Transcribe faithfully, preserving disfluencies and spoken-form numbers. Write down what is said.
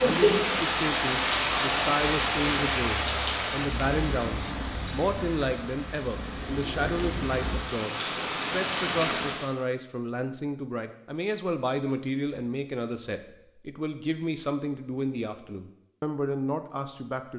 Distinctly, the sky was stained with rain, and the barren downs, more tin-like than ever in the shadowless light of dawn, stretched across the sunrise from Lansing to Brighton. I may as well buy the material and make another set. It will give me something to do in the afternoon. Remembered and not asked you back to